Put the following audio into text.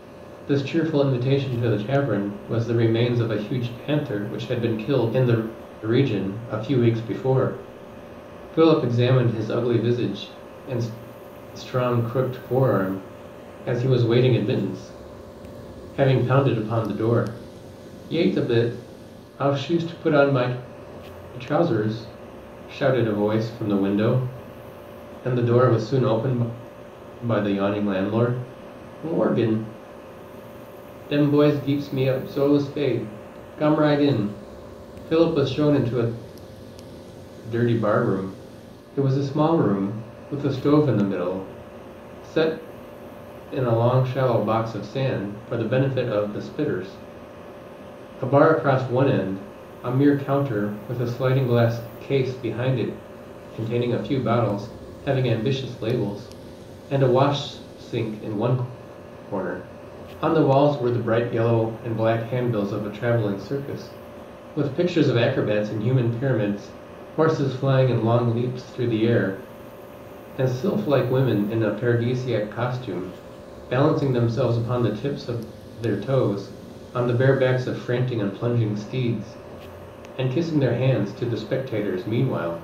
This cheerful invitation to the tavern was the remains of a huge panther which had been killed in the region a few weeks before. Philip examined his ugly visage and strong crooked forearm as he was waiting admittance, having pounded upon the door. "Yait a bit, I've shoes to put on my trousers," shouted a voice from the window, and the door was soon opened by the yawning landlord. "Morgen. Them boys keeps me up so spade. Come right in." Philip was shown into a dirty bar room. It was a small room with a stove in the middle, set in a long shallow box of sand for the benefit of the spitters. A bar across one end, a mere counter with a sliding glass case behind it containing a few bottles having ambitious labels, and a wash sink in one corner. On the walls were the bright yellow and black handbills of a traveling circus, with pictures of acrobats in human pyramids, horses flying in long leaps through the air, and sylph-like women in a paradisiac costume, balancing themselves upon the tips of their toes on the bare backs of frantic and plunging steeds, and kissing their hands to the spectators meanwhile.